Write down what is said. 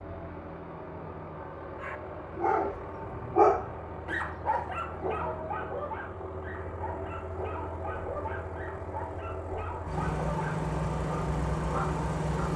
(no speech)